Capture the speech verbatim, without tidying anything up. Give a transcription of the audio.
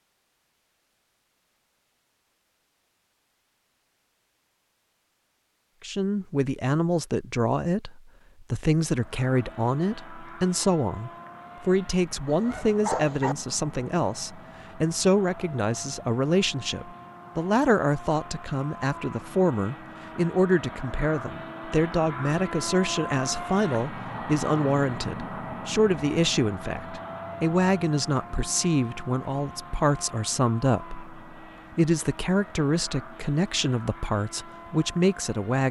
With the animals that draw it, the things that are carried on it, and so on. For he takes one thing as evidence of something else, and so recognizes a relationship. The latter are thought to come after the former in order to compare them. Their dogmatic assertion as final is unwarranted, short of the issue in fact. A wagon is not perceived when all its parts are summed up. It is the characteristic connection of the parts which makes it a wagon.